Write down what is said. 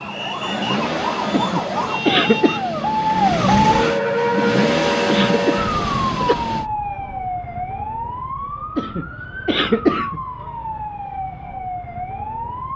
(no speech)